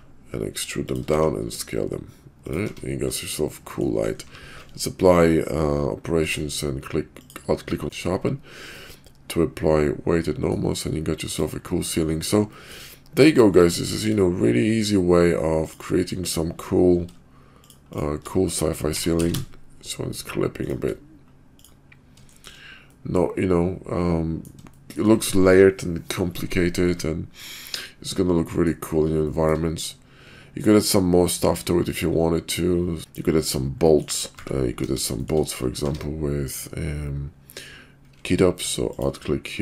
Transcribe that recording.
and extrude them down and scale them. Alright, and you got yourself cool light. Let's apply operations and alt-click on sharpen to apply weighted normals, and you got yourself a cool ceiling. So there you go, guys. This is, you know, really easy way of creating some cool sci-fi ceiling. This one's clipping a bit. No, you know, it looks layered and complicated, and it's gonna look really cool in your environments. You could add some more stuff to it if you wanted to. You could add some bolts. You could add some bolts, for example, with keyed up. So alt-click